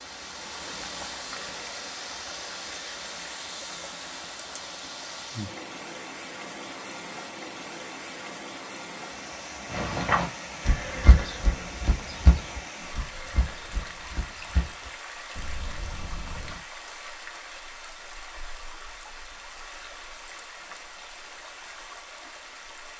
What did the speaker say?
(no speech)